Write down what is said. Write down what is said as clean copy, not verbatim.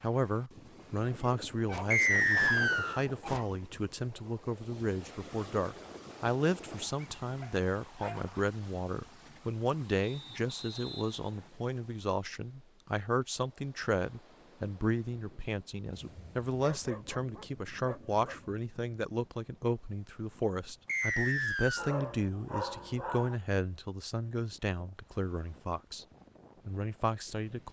However, Running Fox realized that it would be the height of folly to attempt to look over the ridge before dark. "I lived for some time there upon my bread and water, when one day, just as it was on the point of exhaustion, I heard something tread, and breathing or panting as it were. Nevertheless, they determined to keep a sharp watch for anything that looked like an opening through the forest. I believe the best thing to do is to keep going ahead until the sun goes down," declared Running Fox. And Running Fox studied it